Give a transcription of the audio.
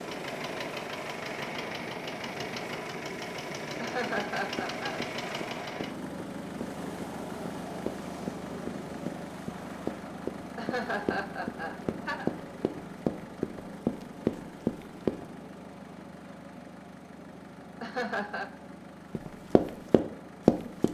(no speech)